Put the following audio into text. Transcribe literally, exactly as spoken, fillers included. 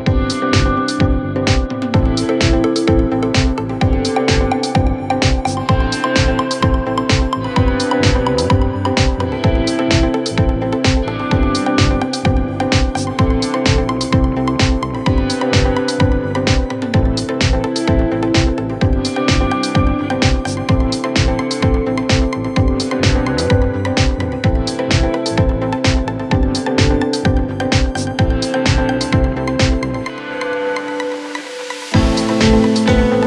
(no speech)